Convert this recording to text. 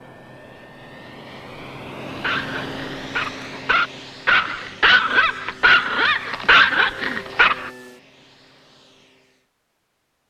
(no speech)